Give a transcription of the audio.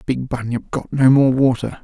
Big Bunyip got no more water.